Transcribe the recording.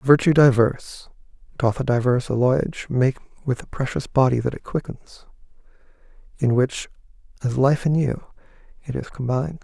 Virtue diverse, doth a diverse alloyage make with the precious body that it quickens, in which, as life in you, it is combined.